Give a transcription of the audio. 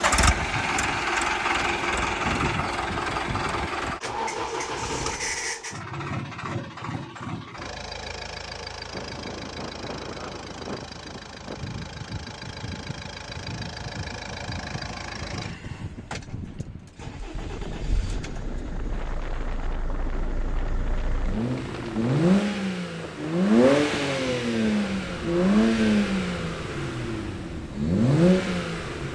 (no speech)